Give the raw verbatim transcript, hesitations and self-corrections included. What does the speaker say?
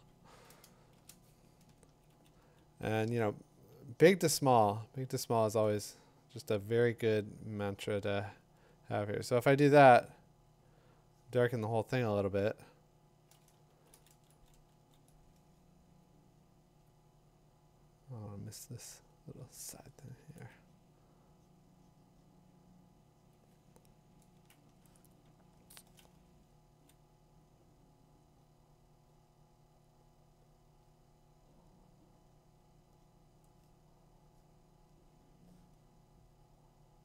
And, you know, big to small. Big to small is always just a very good mantra to have here. So if I do that, darken the whole thing a little bit. Oh, I missed this little side thing here.